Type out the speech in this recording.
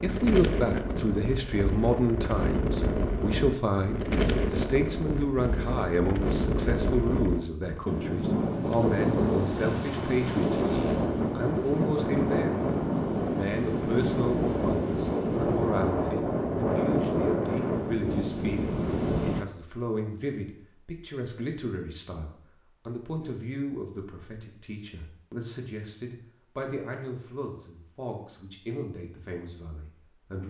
If we look back through the history of modern times, we shall find the statesmen who rank high among the successful rulers of their countries are men of unselfish patriotism and, almost invariably, men of personal uprightness and morality, and usually of deep religious feeling. It has the flowing, vivid, picturesque literary style and the point of view of the prophetic teacher, as suggested by the annual floods and fogs which inundate the famous valley and